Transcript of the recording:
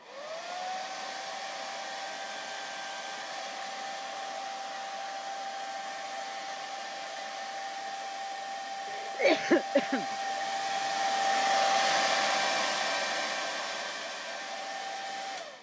(no speech)